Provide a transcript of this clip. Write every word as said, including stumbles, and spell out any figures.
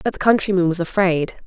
But the countryman was afraid.